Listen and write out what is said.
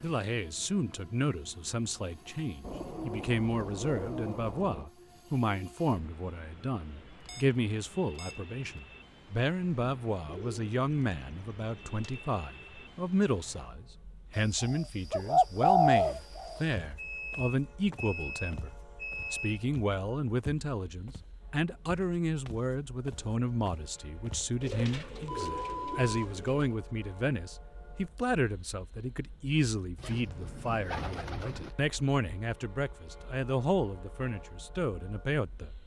De la Haye soon took notice of some slight change. He became more reserved, and Bavois, whom I informed of what I had done, gave me his full approbation. Baron Bavois was a young man of about 25, of middle size, handsome in features, well-made, fair, of an equable temper, speaking well and with intelligence, and uttering his words with a tone of modesty which suited him exactly. As he was going with me to Venice, he flattered himself that he could easily feed the fire he had lighted. Next morning, after breakfast, I had the whole of the furniture stowed in a peotta.